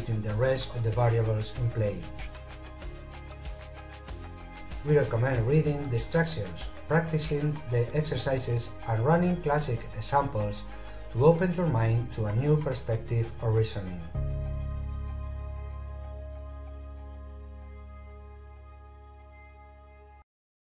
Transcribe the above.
between the rest of the variables in play. We recommend reading the instructions, practicing the exercises and running classic examples to open your mind to a new perspective or reasoning.